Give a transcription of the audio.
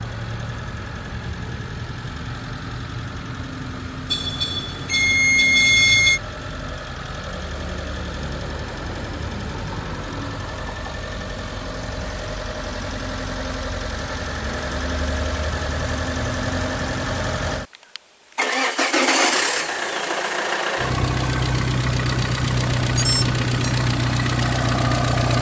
(no speech)